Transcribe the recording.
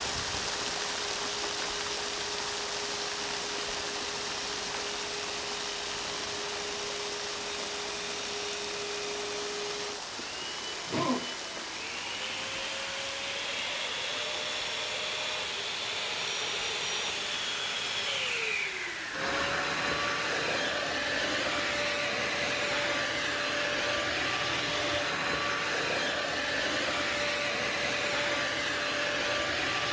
(no speech)